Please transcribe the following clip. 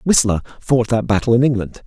Whistler fought that battle in England.